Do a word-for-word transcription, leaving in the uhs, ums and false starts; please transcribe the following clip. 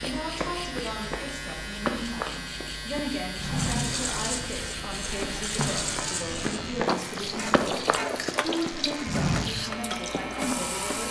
Well, I'll try to be on the crisp in the meantime. Then again, she sounds her eyes fixed on the pages of the book, to go and feelings to be controlled. Who would prevent them from being commended by